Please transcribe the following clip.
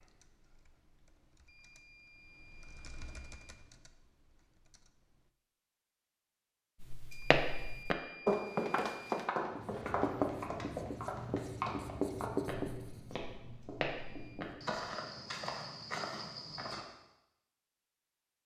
(no speech)